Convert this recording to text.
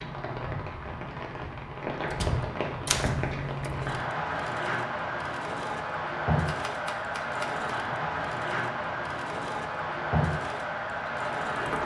(no speech)